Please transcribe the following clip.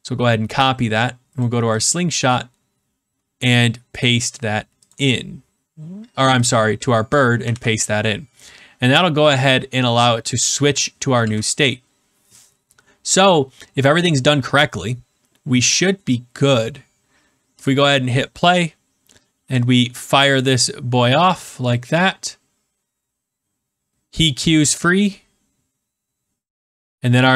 So go ahead and copy that. And we'll go to our slingshot and paste that in. Or I'm sorry, to our bird and paste that in. And that'll go ahead and allow it to switch to our new state. So if everything's done correctly, we should be good. If we go ahead and hit play and we fire this boy off like that, he queues free. And then our